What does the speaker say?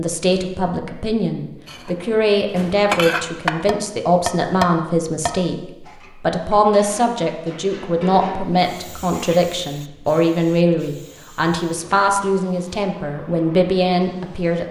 the state of public opinion, the curé endeavoured to convince the obstinate man of his mistake, but upon this subject the Duke would not permit contradiction, or even raillery, and he was fast losing his temper when Bibiaine appeared at